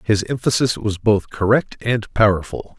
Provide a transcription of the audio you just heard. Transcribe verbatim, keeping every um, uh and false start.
His emphasis was both correct and powerful.